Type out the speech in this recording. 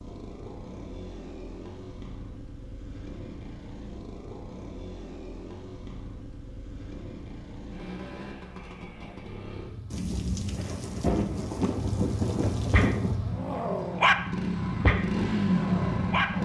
(no speech)